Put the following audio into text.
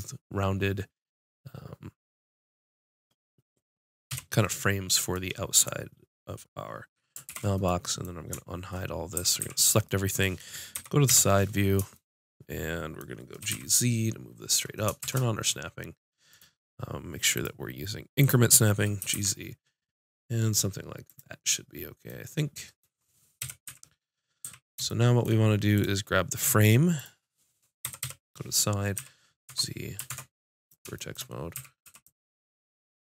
rounded kind of frames for the outside of our mailbox. And then I'm going to unhide all this. We're going to select everything, go to the side view, and we're going to go GZ to move this straight up, turn on our snapping, make sure that we're using increment snapping, GZ, and something like that should be okay, I think. So now what we want to do is grab the frame, go to side, Z, vertex mode,